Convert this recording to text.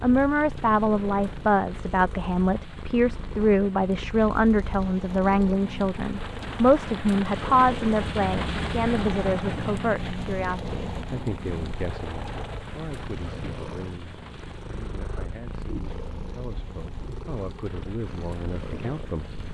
A murmurous babble of life buzzed about the hamlet, pierced through by the shrill undertones of the wrangling children, most of whom had paused in their play to scan the visitors with covert curiosity. I think they were guessing, or I couldn't see the range. Even if I had seen a telescope, I couldn't live long enough to count them.